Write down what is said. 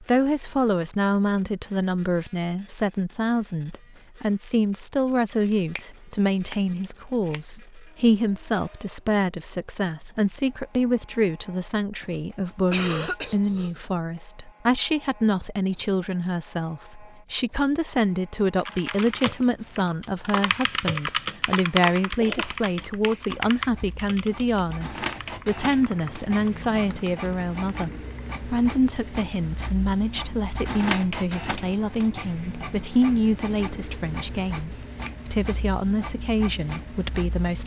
Though his followers now amounted to the number of near 7,000, and seemed still resolute to maintain his cause, he himself despaired of success, and secretly withdrew to the sanctuary of Beaulieu in the New Forest. As she had not any children herself, she condescended to adopt the illegitimate son of her husband, and invariably displayed towards the unhappy Candidianus the tenderness and anxiety of a real mother. Brandon took the hint and managed to let it be known to his play-loving king that he knew the latest French games. Activity on this occasion would be the most